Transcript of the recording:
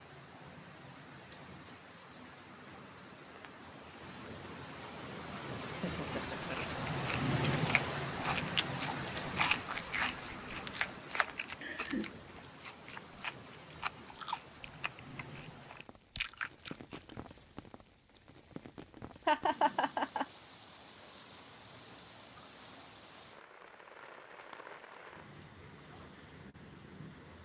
(no speech)